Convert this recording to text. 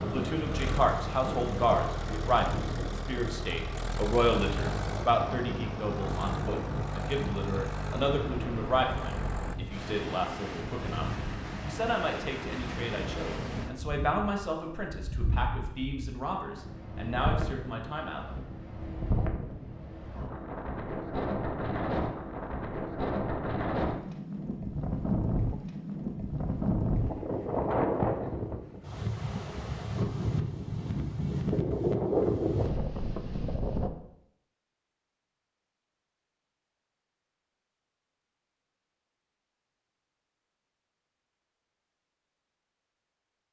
platoon of Jacquarts, household guards, with rifles, spear of state, a royal litter, about 30 eke nobles on foot, and give the litterer another platoon of riflemen, if you say the last syllable quick enough. You said I might take to any trade I chose, and so I bound myself apprentice to a pack of thieves and robbers, and now I've served my time out.